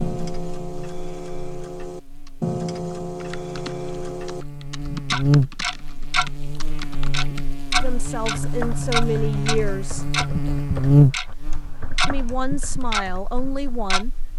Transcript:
Themselves in so many years. Give me one smile, only one.